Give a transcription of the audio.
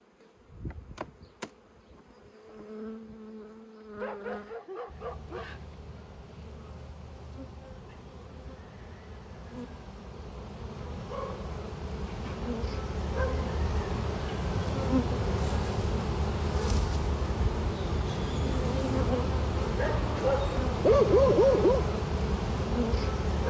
(no speech)